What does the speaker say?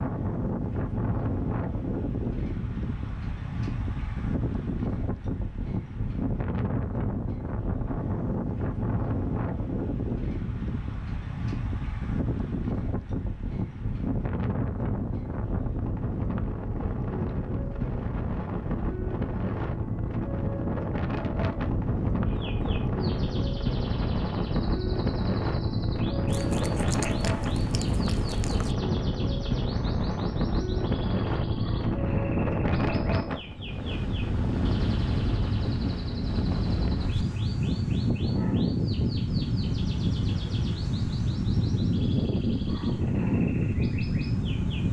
(no speech)